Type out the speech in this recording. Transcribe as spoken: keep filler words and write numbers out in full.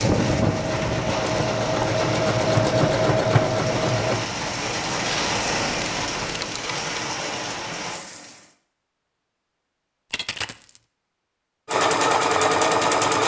(no speech)